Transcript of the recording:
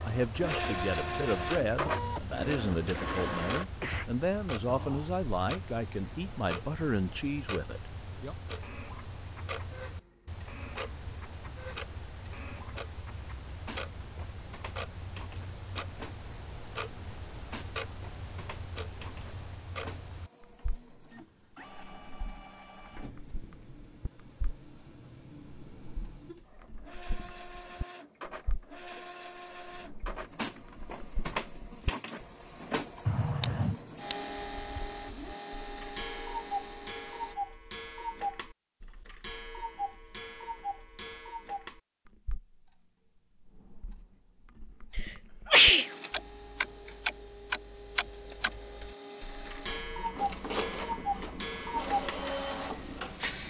I have just to get a bit of bread, that isn't a difficult matter, and then, as often as I like, I can eat my butter and cheese with it. Yep.